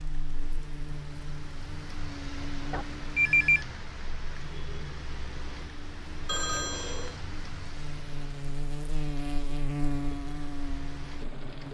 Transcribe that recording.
(no speech)